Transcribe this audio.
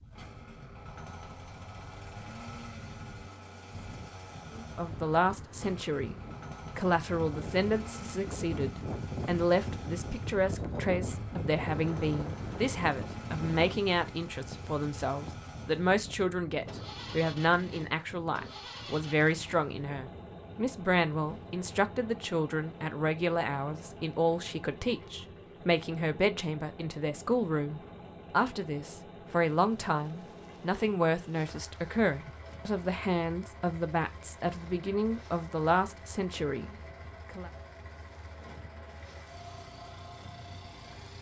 of the last century, collateral descendants succeeded, and left this picturesque trace of their having been. This habit of making out interests for themselves that most children get, who have none in actual life, was very strong in her. Miss Branwell instructed the children at regular hours in all she could teach, making her bedchamber into their schoolroom. After this, for a long time, nothing worth noticed occurring. Out of the hands of the Batts at the beginning of the last century,